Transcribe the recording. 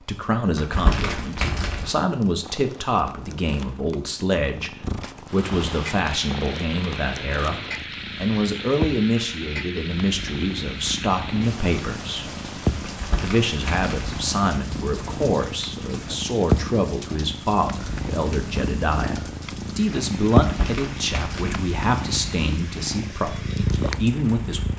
To crown his accomplishment, Simon was tip-top at the game of Old Sledge, which was the fashionable game of that era, and was early initiated in the mysteries of stocking the papers. The vicious habits of Simon were, of course, a sore trouble to his father, Elder Jedediah. See this blunt-petted chap which we have to stain to see properly, even with this